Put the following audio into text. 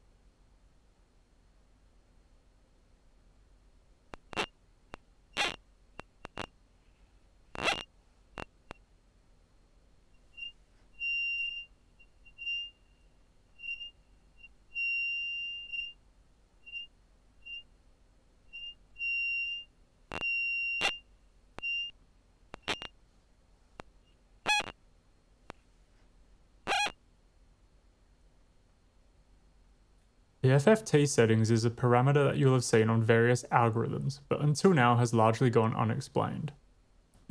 The FFT settings is a parameter that you'll have seen on various algorithms, but until now has largely gone unexplained.